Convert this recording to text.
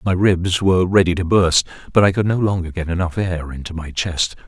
My ribs were ready to burst, but I could no longer get enough air into my chest